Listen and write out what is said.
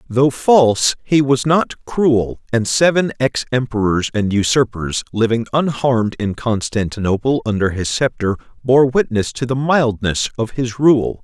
Though false, he was not cruel, and 7 ex-emperors and usurpers, living unharmed in Constantinople under his scepter, bore witness to the mildness of his rule.